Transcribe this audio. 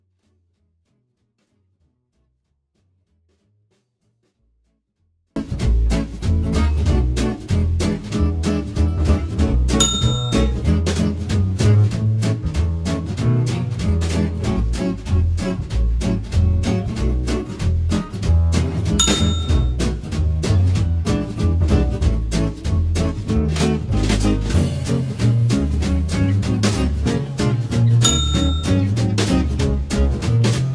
(no speech)